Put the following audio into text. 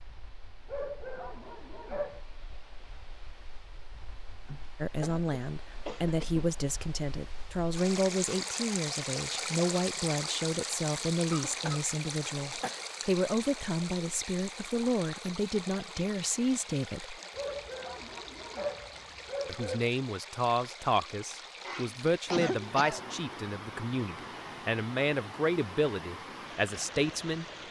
as on land, and that he was discontented. Charles Ringgold was 18 years of age. No white blood showed itself in the least in this individual. They were overcome by the Spirit of the Lord, and they did not dare seize David. Whose name was Tars Tarkas, was virtually the vice chieftain of the community, and a man of great ability as a statesman